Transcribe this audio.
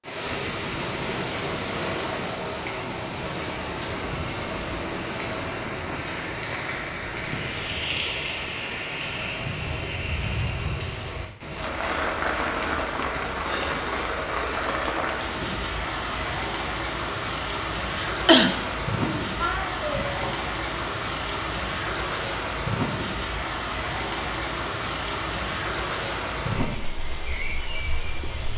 (no speech)